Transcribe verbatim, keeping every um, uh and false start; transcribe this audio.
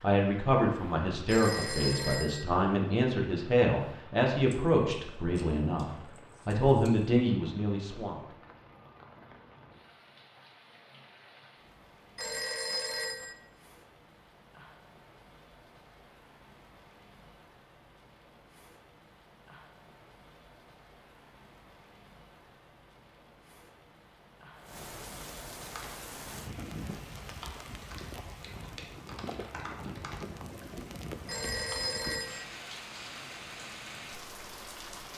I had recovered from my hysterical phase by this time and answered his hail as he approached, gravely enough. I told him the dinghy was nearly swamped.